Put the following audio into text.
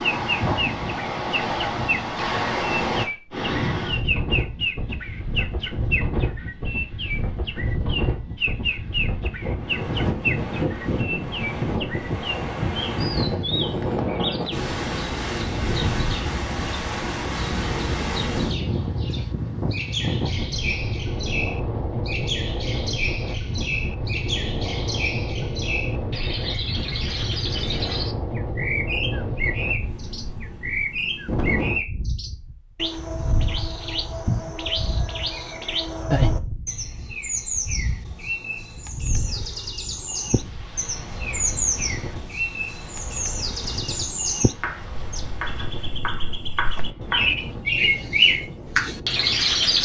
(no speech)